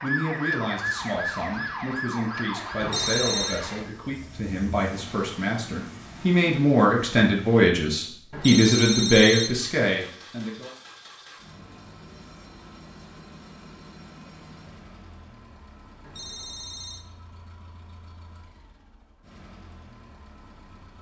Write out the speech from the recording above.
When he had realized a small sum, which was increased by the sale of a vessel bequeathed to him by his first master, he made more extended voyages. He visited the Bay of Biscay and the Gulf.